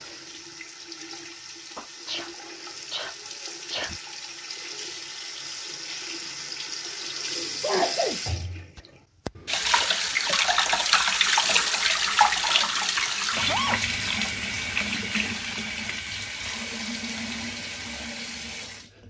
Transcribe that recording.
(no speech)